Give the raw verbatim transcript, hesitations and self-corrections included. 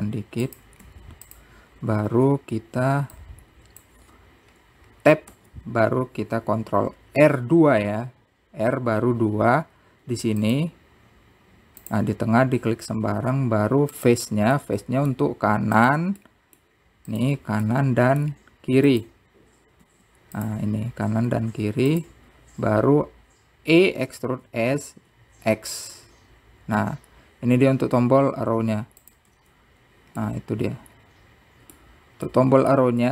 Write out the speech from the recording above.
dikit, baru kita tab, baru kita kontrol R dua ya, R baru dua di sini. Nah, di tengah diklik sembarang, baru face-nya, face-nya untuk kanan, nih kanan dan kiri. Nah, ini kanan dan kiri, baru E extrude S X. Nah, ini dia untuk tombol arrow-nya. Nah, itu dia. Untuk tombol arrow-nya